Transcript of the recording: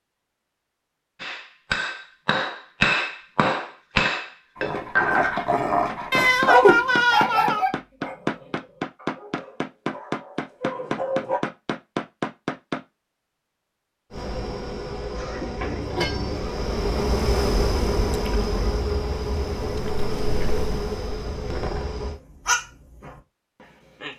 (no speech)